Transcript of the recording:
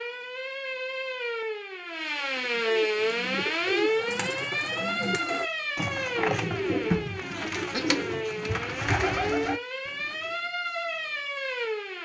(no speech)